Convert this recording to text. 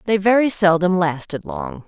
They very seldom lasted long.